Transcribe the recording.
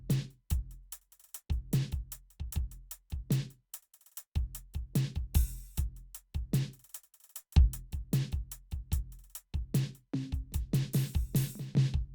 (no speech)